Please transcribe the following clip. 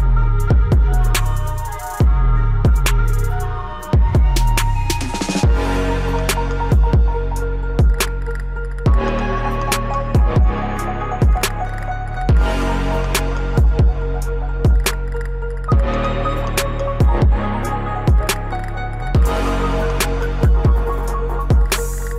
(no speech)